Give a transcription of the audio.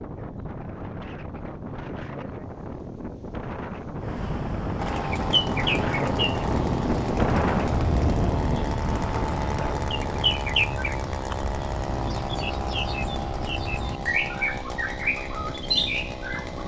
(no speech)